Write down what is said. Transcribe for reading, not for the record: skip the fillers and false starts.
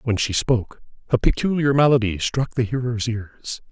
When she spoke, a peculiar melody struck the hearer's ears.